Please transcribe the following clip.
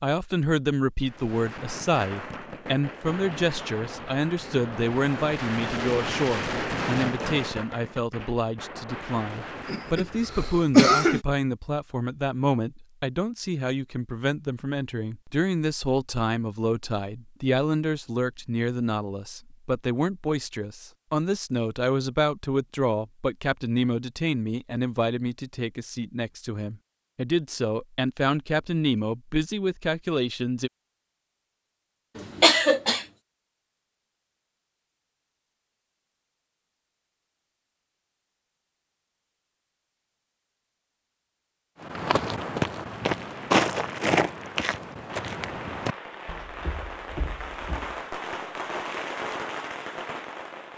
I often heard them repeat the word "assai," and from their gestures I understood they were inviting me to go ashore, an invitation I felt obliged to decline. But if these Papuans are occupying the platform at that moment, I don't see how you can prevent them from entering. During this whole time of low tide, the islanders lurked near the Nautilus, but they weren't boisterous. On this note I was about to withdraw, but Captain Nemo detained me and invited me to take a seat next to him. I did so, and found Captain Nemo busy with calculations.